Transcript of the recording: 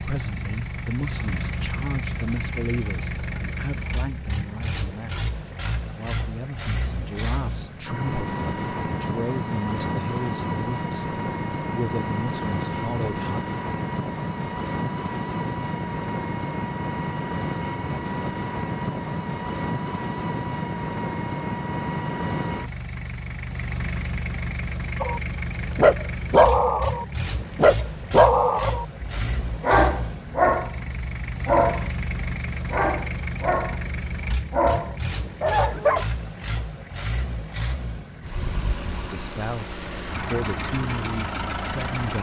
Presently, the Muslims charged the misbelievers and outflanked them right and left, whilst the elephants and giraffes trampled them and drove them into the hills and woods, whither the Muslims followed hotly. Dispelled before the 2 leagues, 7